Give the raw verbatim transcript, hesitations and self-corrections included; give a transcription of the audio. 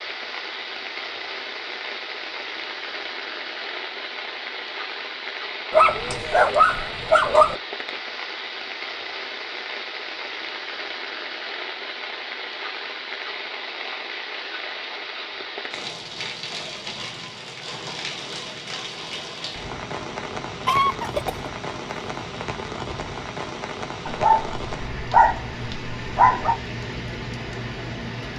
(no speech)